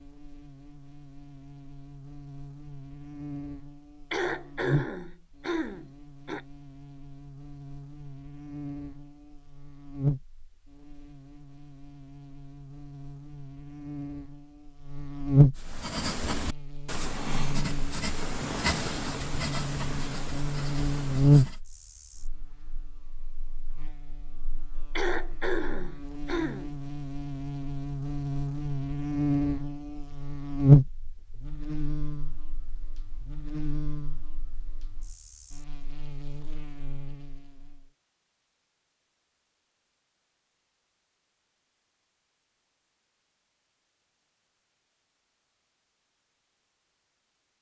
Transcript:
(no speech)